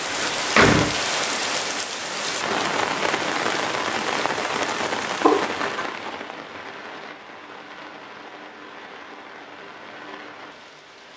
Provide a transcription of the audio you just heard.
(no speech)